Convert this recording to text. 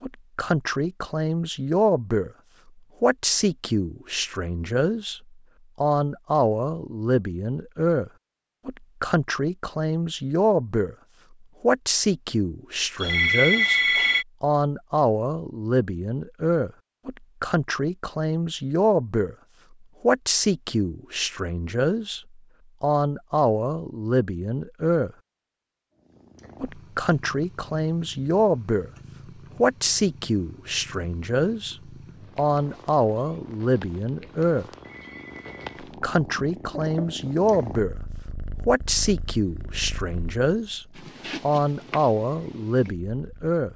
What country claims your birth? What seek you, strangers, on our Libyan earth? What country claims your birth? What seek you, strangers, on our Libyan earth? What country claims your birth? What seek you, strangers, on our Libyan earth? What country claims your birth? What seek you, strangers, on our Libyan earth? Country claims your birth? What seek you, strangers, on our Libyan earth?